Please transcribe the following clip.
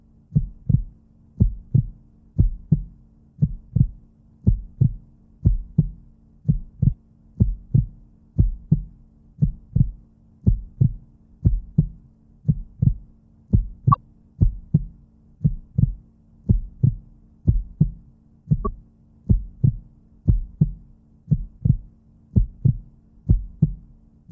(no speech)